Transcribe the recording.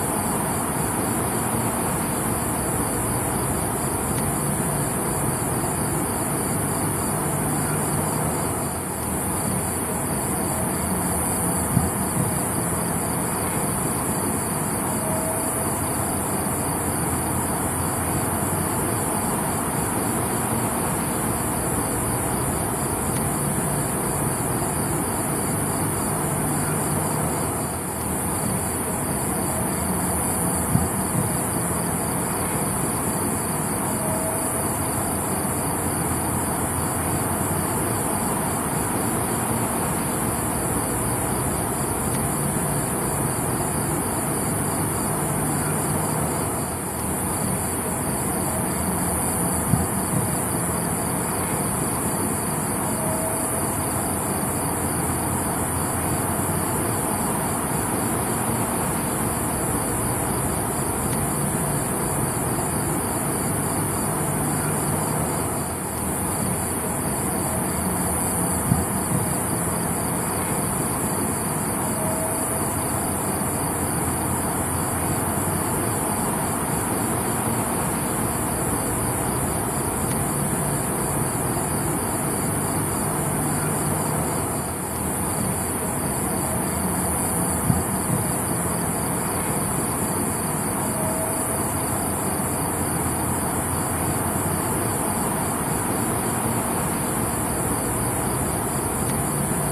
(no speech)